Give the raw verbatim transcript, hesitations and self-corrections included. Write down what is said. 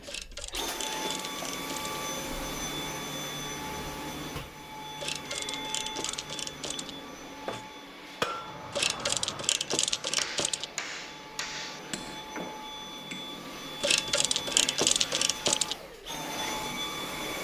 (no speech)